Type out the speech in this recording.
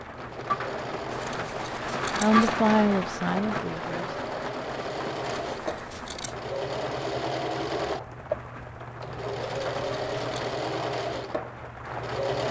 On the file of silent readers.